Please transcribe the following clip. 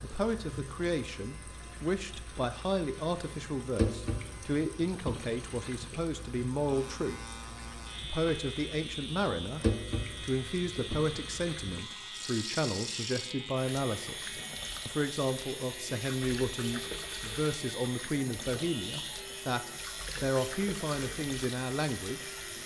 The poet of the creation wished by highly artificial verse to inculcate what is supposed to be moral truth. The poet of the ancient mariner to infuse the poetic sentiment through channels suggested by analysis. For example, of Sir Henry Wotton's verses on the Queen of Bohemia, that there are few finer things in our language